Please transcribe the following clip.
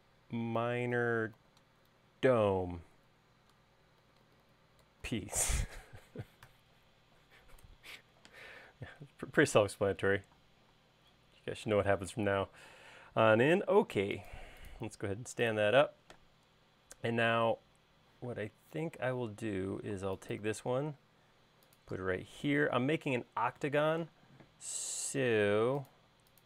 minor dome piece. Yeah, pretty self-explanatory. You guys should know what happens from now on in. Okay, let's go ahead and stand that up. And now what I think I will do is I'll take this one, put it right here. I'm making an octagon, so